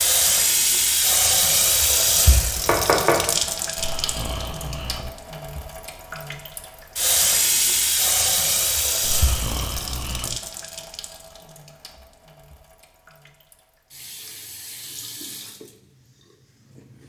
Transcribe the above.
(no speech)